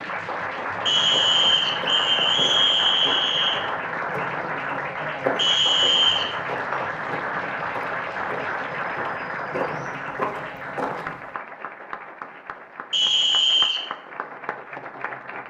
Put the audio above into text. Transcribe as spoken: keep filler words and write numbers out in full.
(no speech)